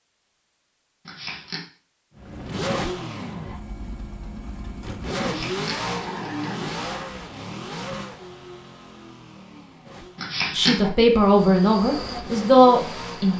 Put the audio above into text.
sheet of paper over and over, as though in